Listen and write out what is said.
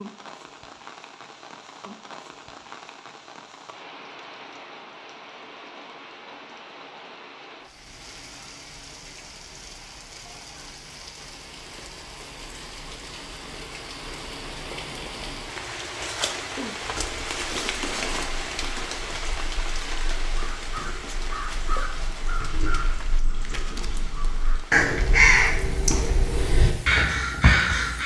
(no speech)